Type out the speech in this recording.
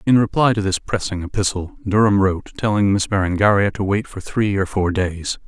In reply to this pressing epistle, Durham wrote, telling Miss Berengaria to wait for 3 or 4 days.